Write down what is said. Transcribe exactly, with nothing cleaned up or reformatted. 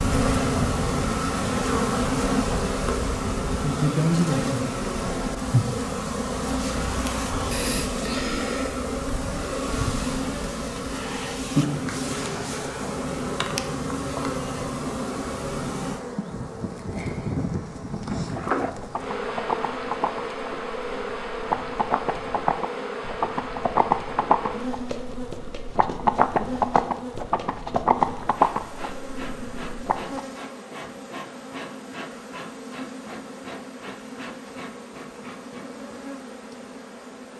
(no speech)